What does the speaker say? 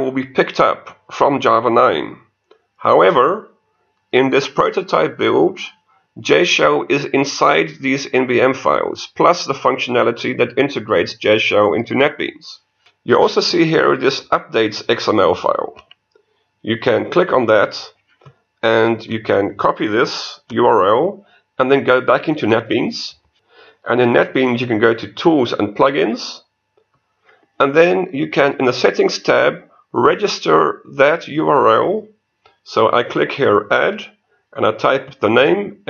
will be picked up from Java 9. However, in this prototype build, JShell is inside these NBM files, plus the functionality that integrates JShell into NetBeans. You also see here this updates XML file. You can click on that and you can copy this URL and then go back into NetBeans. And in NetBeans you can go to Tools and Plugins, and then you can, in the Settings tab, register that URL. So I click here Add, and I type the name